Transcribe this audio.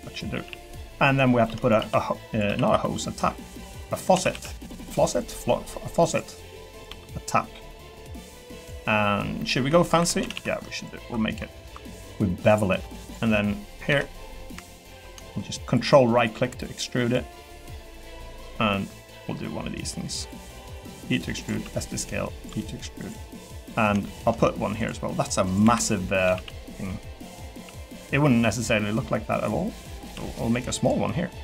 That should do. And then we have to put not a hose, a tap. A faucet. A faucet. A tap. And should we go fancy? Yeah, we should do. We'll make it. We bevel it. And then here, we'll just control right click to extrude it. And we'll do one of these things. E to extrude, S to scale, E to extrude. And I'll put one here as well. That's a massive thing. It wouldn't necessarily look like that at all. So I'll make a small one here.